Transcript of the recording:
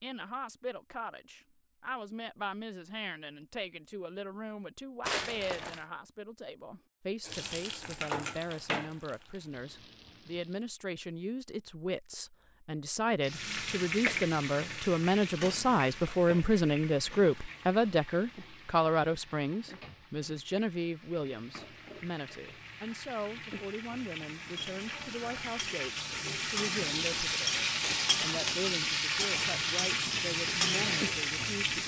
In the hospital cottage, I was met by Mrs. Harrington and taken to a little room with 2 white beds and a hospital table. Face to face with an embarrassing number of prisoners, the administration used its wits and decided to reduce the number to a manageable size before imprisoning this group. Eva Decker, Colorado Springs, Mrs. Genevieve Williams, Manitou. And so, the 41 women returned to the White House gates to resume their proceedings. And that failing to secure such rights, they would unanimously refuse to